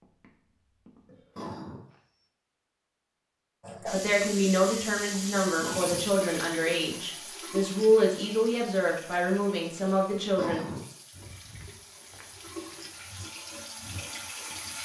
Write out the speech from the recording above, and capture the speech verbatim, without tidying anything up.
But there can be no determined number for the children under age. This rule is easily observed by removing some of the children